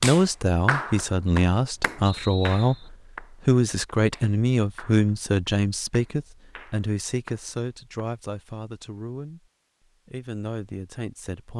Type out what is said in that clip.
"Knowest thou," he suddenly asked, after a while, "who is this great enemy of whom Sir James speaketh, and who seeketh so to drive thy father to ruin?" Even though the Attaint said